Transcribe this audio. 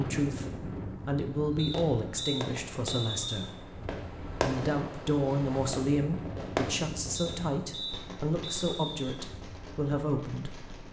truth, and it will be all extinguished for Celesta. And the damp door in the mausoleum, which shuts so tight and looks so obdurate, will have opened,